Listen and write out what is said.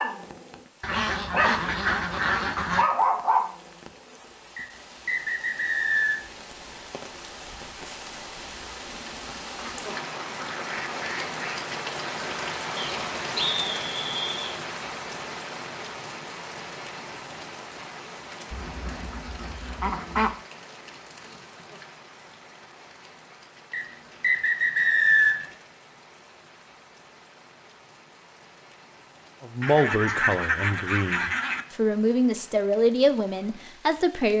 Mulberry color and green. For removing the sterility of women, as the prayer